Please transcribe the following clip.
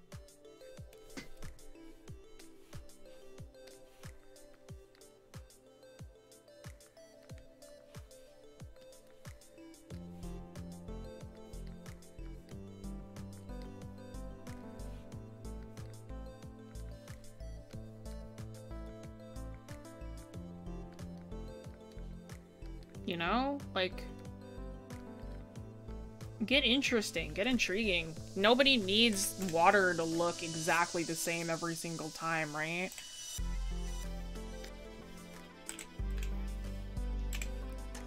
You know? Like, get interesting, get intriguing. Nobody needs water to look exactly the same every single time, right?